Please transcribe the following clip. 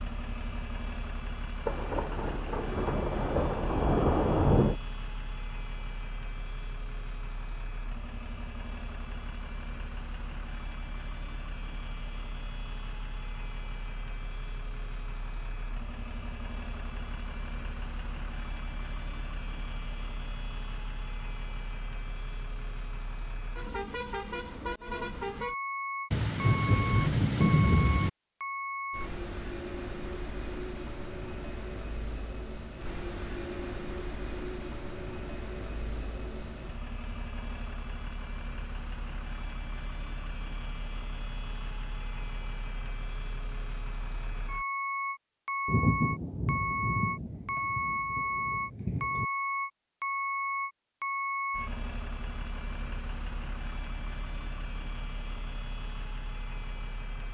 (no speech)